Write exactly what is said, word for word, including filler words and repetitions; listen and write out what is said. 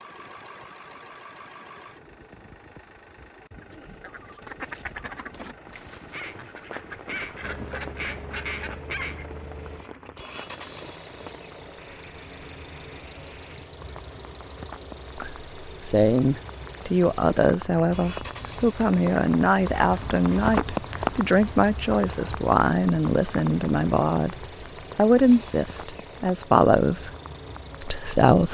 Saying to you others, however, who come here night after night to drink my choicest wine and listen to my bard, I would insist as follows. South